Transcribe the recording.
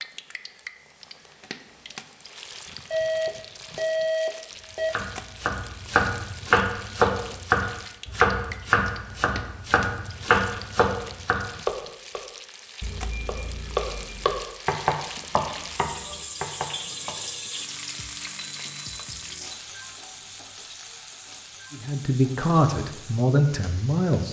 Had to be carted more than 10 miles.